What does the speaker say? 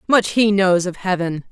Much he knows of heaven.